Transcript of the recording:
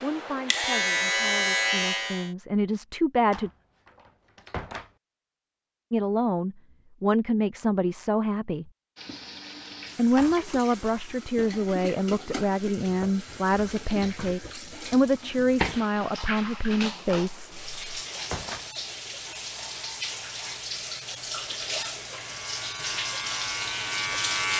One finds pleasure in powerless to make things, and it is too bad to it alone. One can make somebody so happy. And when Marcella brushed her tears away and looked at Raggedy Ann, flat as a pancake, and with a cheery smile upon her painted face,